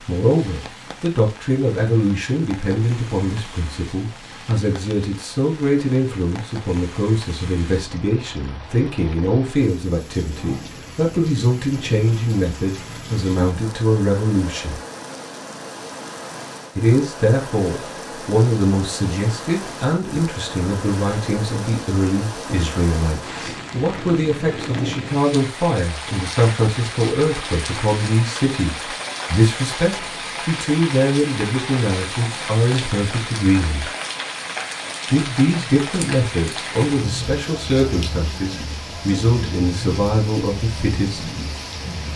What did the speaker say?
Moreover, the doctrine of evolution dependent upon this principle has exerted so great an influence upon the process of investigation, thinking in all fields of activity, that the resulting change in method has amounted to a revolution. It is, therefore, one of the most suggestive and interesting of the writings of the early Israelites. What were the effects of the Chicago fire and the San Francisco earthquake upon these cities? In this respect, the two varying biblical narratives are in perfect agreement. Did these different methods, under the special circumstances, result in the survival of the fittest?